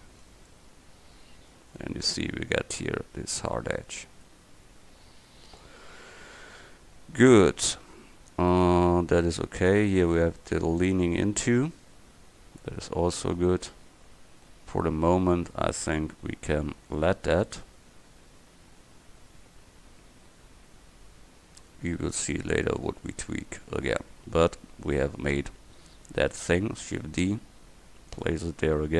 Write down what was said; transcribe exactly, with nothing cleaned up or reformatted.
and you see we got here this hard edge. Good. Uh, that is okay. Here we have the leaning into. That is also good. For the moment, I think we can let that. We will see later what we tweak again. But we have made that thing. Shift D. Place it there again.